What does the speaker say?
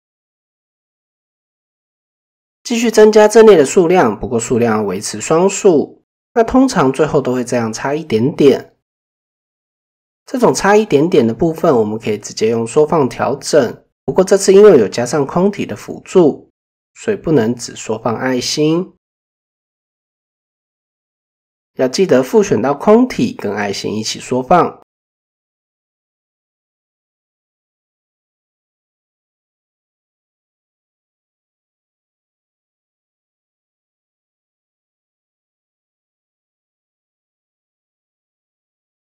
继续增加阵列的数量，不过数量要维持双数，那通常最后都会这样差一点点。这种差一点点的部分，我们可以直接用缩放调整，不过这次因为有加上空体的辅助，所以不能只缩放爱心。要记得复选到空体跟爱心一起缩放。